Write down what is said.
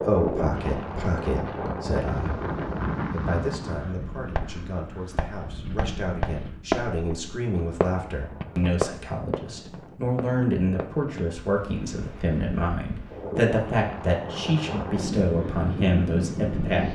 "Oh, Pocket," said I. But by this time, the party, which had gone towards the house, rushed out again, shouting and screaming with laughter. No psychologist, nor learned in the tortuous workings of the feminine mind, that the fact that she should bestow upon him those epithets